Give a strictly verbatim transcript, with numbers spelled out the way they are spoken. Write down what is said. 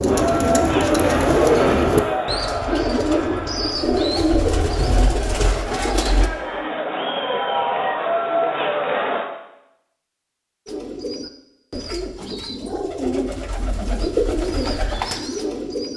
(no speech)